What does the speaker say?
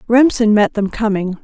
Remsen met them coming.